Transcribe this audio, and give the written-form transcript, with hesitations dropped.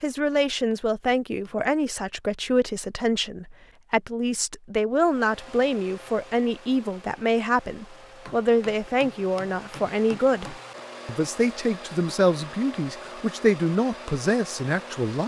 His relations will thank you for any such gratuitous attention. At least they will not blame you for any evil that may happen, whether they thank you or not for any good. As they take to themselves beauties which they do not possess in actual life.